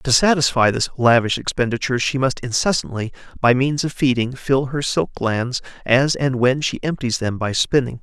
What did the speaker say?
To satisfy this lavish expenditure, she must incessantly, by means of feeding, fill her silk glands as and when she empties them by spinning.